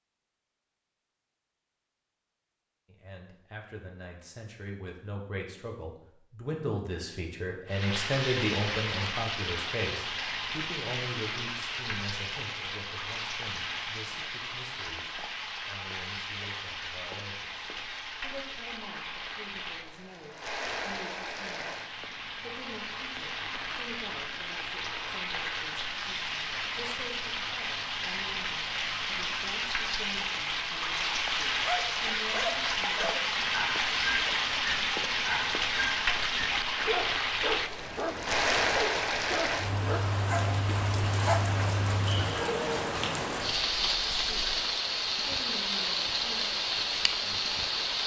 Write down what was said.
And after the ninth century, with no great struggle, dwindled this feature and extended the open and popular space, keeping only the deep stream as a hint of what had once been the secret mysteries and the initiations of our origins. He looked at a map pointed with his nose and moved his hand. It did not quicken, fade out unless it resembled his position. His face was hard and lined, but his glance was dancing and instinctive. He nodded and looked at me. I did not speak. Suddenly he made a face at me.